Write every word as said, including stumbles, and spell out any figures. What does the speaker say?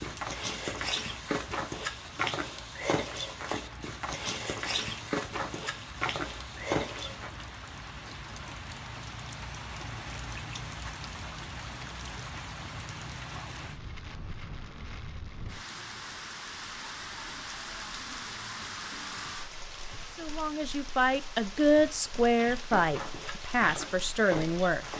So long as you fight a good square fight, pass for sterling worth.